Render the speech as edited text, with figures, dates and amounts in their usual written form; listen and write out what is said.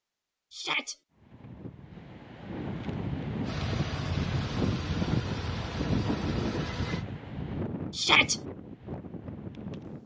Shit! Shit!